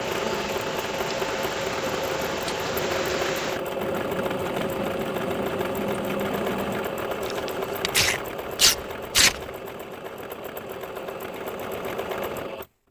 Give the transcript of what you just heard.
(no speech)